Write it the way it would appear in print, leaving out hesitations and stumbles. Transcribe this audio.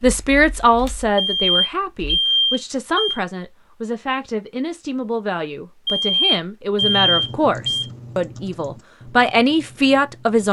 The spirits all said that they were happy, which to some present was a fact of inestimable value, but to him it was a matter of course, good evil, by any fiat of his